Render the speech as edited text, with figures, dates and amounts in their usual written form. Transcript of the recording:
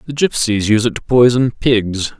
The gypsies use it to poison pigs.